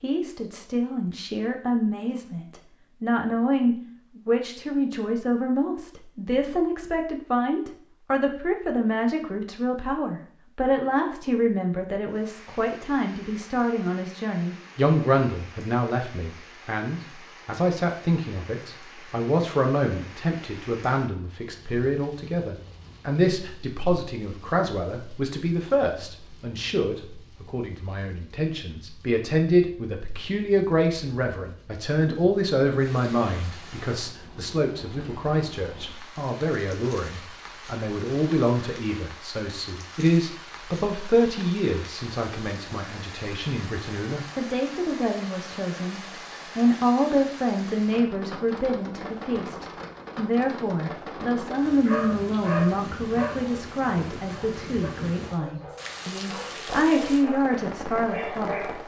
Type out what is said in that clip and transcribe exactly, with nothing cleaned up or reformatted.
He stood still in sheer amazement, not knowing which to rejoice over most, this unexpected find, or the proof of the magic root's real power. But at last he remembered that it was quite time to be starting on his journey. Young Grundle had now left me, and, as I sat thinking of it, I was for a moment tempted to abandon the Fixed Period altogether. And this depositing of Crasweller was to be the first, and should, according to my own intentions, be attended with a peculiar grace and reverence. I turned all this over in my mind, because the slopes of Little Christchurch are very alluring, and they would all belong to Eva so soon. It is above thirty years since I commenced my agitation in Britannula. The day for the wedding was chosen, and all their friends and neighbours were bidden to the feast. Therefore, the sun and the moon alone are not correctly described as the two great lights. I a few yards of scarlet cloth,